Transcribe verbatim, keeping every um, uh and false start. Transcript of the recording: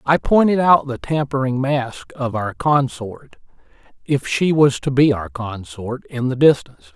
I pointed out the tampering mask of our consort, if she was to be our consort, in the distance.